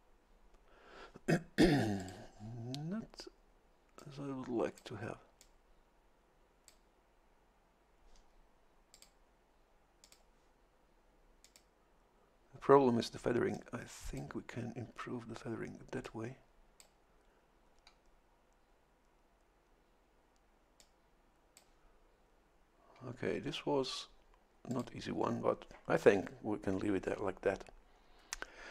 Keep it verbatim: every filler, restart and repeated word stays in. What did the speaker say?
Not as I would like to have. The problem is the feathering. I think we can improve the feathering that way. Okay, this was not easy one, but I think we can leave it there like that.